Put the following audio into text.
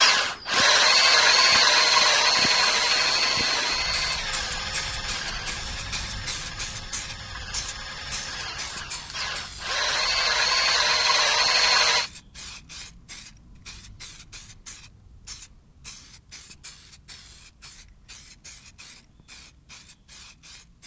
(no speech)